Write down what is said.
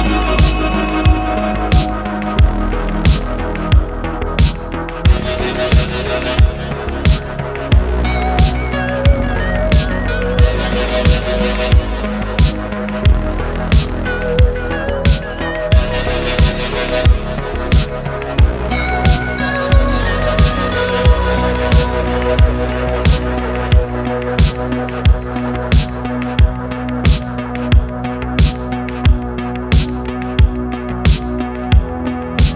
(no speech)